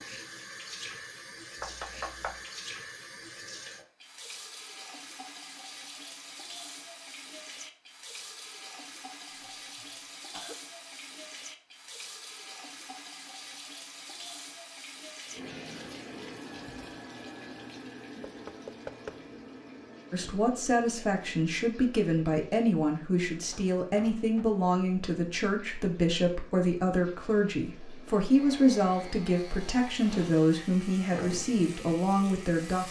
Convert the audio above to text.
First, what satisfaction should be given by anyone who should steal anything belonging to the church, the bishop, or the other clergy? For he was resolved to give protection to those whom he had received along with their doctrine.